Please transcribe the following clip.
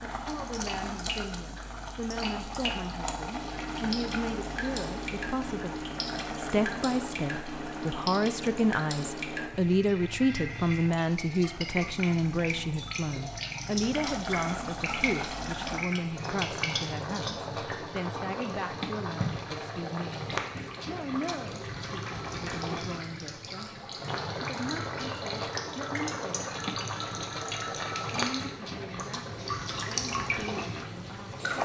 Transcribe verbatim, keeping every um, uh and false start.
Her father man has been here. The man I thought my husband, and he has made it clearer, if possible. Step by step, with horror-stricken eyes, Alida retreated from the man to whose protection and embrace she had flown. Alida had glanced at the fruit which the woman had thrust into her hands, then staggered back to a lamp that stood near her. "No, no," she cried with an imploring gesture. "But it must be safe. Let me say." Then looking at her in gratitude, all her pain and asked,